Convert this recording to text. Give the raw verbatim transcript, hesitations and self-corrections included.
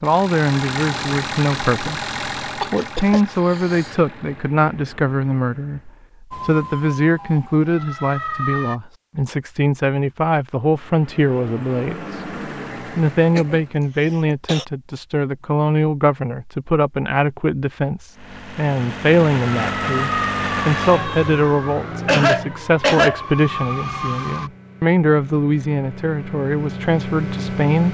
but all their endeavors were to no purpose. What pains soever they took, they could not discover the murderer, so that the vizier concluded his life to be lost. In sixteen seventy-five, the whole frontier was ablaze. Nathaniel Bacon vainly attempted to stir the colonial governor to put up an adequate defense, and, failing in that too, himself headed a revolt and a successful expedition against the Indians. The remainder of the Louisiana Territory was transferred to Spain